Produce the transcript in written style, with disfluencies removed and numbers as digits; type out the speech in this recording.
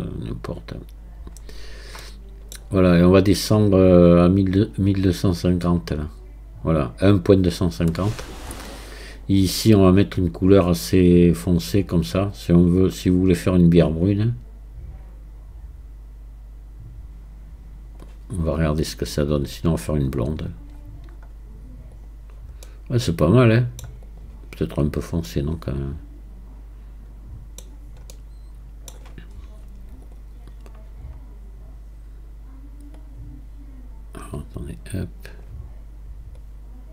n'importe. Voilà, et on va descendre à 1250 là. Voilà, 1.250. Ici, on va mettre une couleur assez foncée comme ça, si on veut, si vous voulez faire une bière brune. On va regarder ce que ça donne, sinon on va faire une blonde. Ouais, c'est pas mal, hein. Peut-être un peu foncé, non, quand même. Alors, attendez, hop.